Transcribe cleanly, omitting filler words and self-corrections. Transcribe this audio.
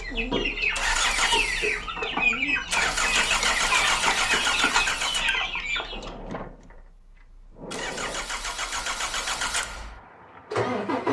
(no speech)